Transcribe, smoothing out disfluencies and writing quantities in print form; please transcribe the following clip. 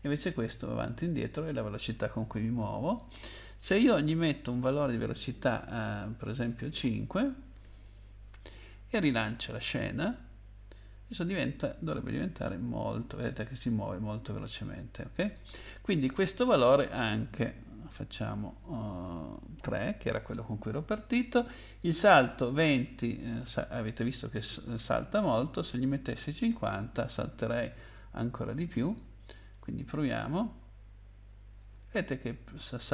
invece questo va avanti e indietro, è la velocità con cui mi muovo. Se io gli metto un valore di velocità, per esempio 5, e rilancio la scena, adesso dovrebbe diventare molto, vedete che si muove molto velocemente, ok? Quindi questo valore anche, facciamo 3, che era quello con cui ero partito, il salto 20, avete visto che salta molto, se gli mettessi 50 salterei ancora di più, quindi proviamo, vedete che